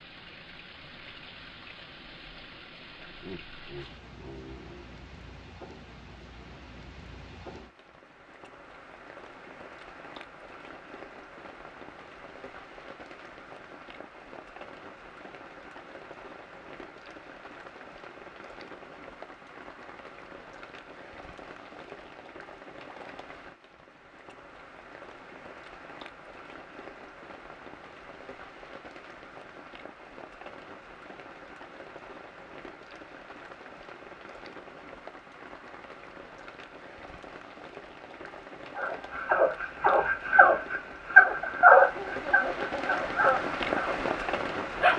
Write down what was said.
(no speech)